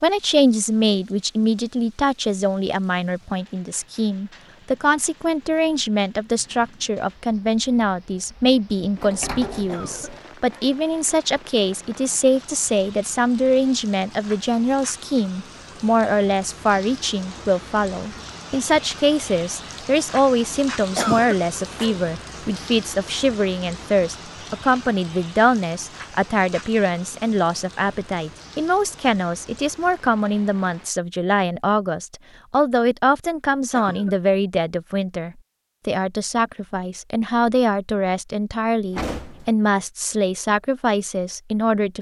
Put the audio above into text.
When a change is made which immediately touches only a minor point in the scheme, the consequent derangement of the structure of conventionalities may be inconspicuous. But even in such a case, it is safe to say that some derangement of the general scheme, more or less far-reaching, will follow. In such cases, there is always symptoms more or less of fever, with fits of shivering and thirst, accompanied with dullness, a tired appearance, and loss of appetite. In most kennels, it is more common in the months of July and August, although it often comes on in the very dead of winter. They are to sacrifice, and how they are to rest entirely, and must slay sacrifices in order to